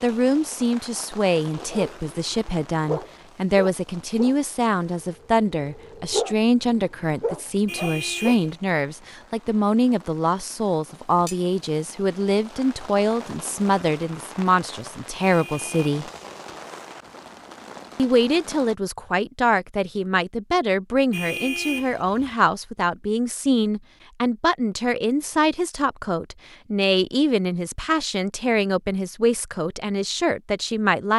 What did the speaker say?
The room seemed to sway and tip as the ship had done, and there was a continuous sound as of thunder, a strange undercurrent that seemed to her strained nerves like the moaning of the lost souls of all the ages who had lived and toiled and smothered in this monstrous and terrible city. He waited till it was quite dark that he might the better bring her into her own house without being seen, and buttoned her inside his topcoat, nay, even in his passion tearing open his waistcoat and his shirt that she might lie